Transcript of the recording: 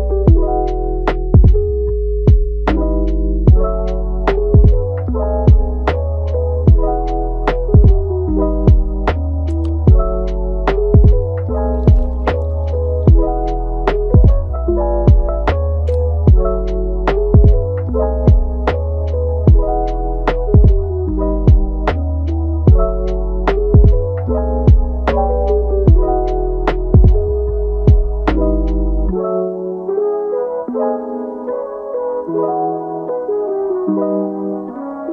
(no speech)